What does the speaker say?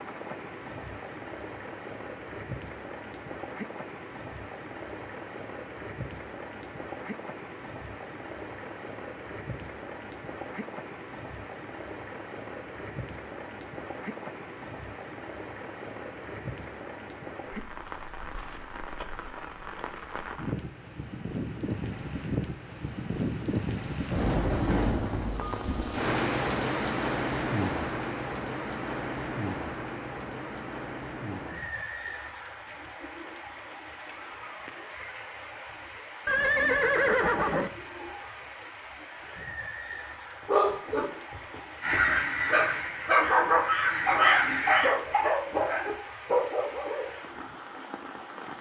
(no speech)